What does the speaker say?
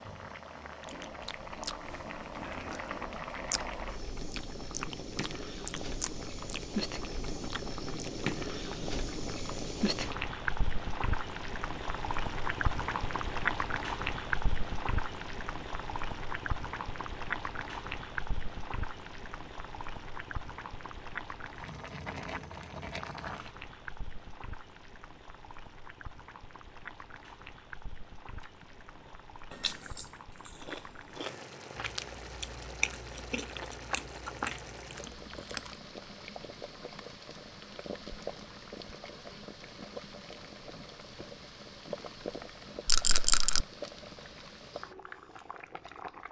(no speech)